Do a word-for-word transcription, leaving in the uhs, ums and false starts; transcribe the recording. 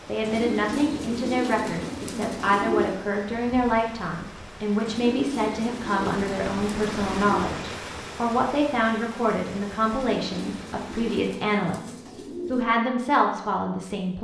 They admitted nothing into their record except either what occurred during their lifetime, and which may be said to have come under their own personal knowledge, or what they found recorded in the compilations of previous annalists, who had themselves followed the same plan.